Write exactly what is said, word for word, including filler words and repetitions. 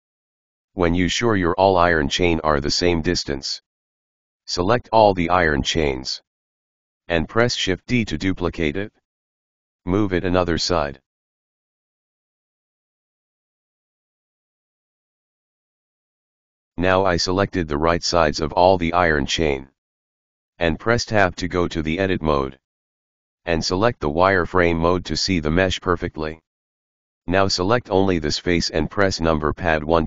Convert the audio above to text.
When you sure your all iron chain are the same distance, select all the iron chains, and press Shift D to duplicate it. Move it another side. Now I selected the right sides of all the iron chain, and press Tab to go to the edit mode, and select the wireframe mode to see the mesh perfectly. Now select only this face and press number pad one